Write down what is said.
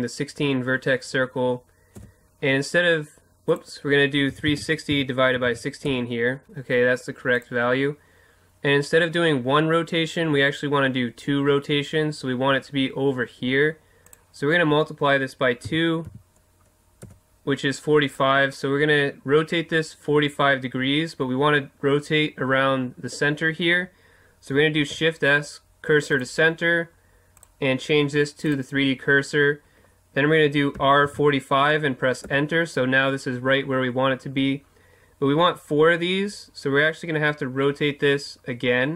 the 16 vertex circle, and instead of, whoops, we're going to do 360 divided by 16 here. Okay, that's the correct value. And instead of doing one rotation, we actually want to do 2 rotations, so we want it to be over here. So we're going to multiply this by 2, which is 45. So we're going to rotate this 45 degrees, but we want to rotate around the center here. So we're going to do Shift S, cursor to center, and change this to the 3D cursor. Then we're going to do R45 and press enter. So now this is right where we want it to be. But we want 4 of these, so we're actually going to have to rotate this again.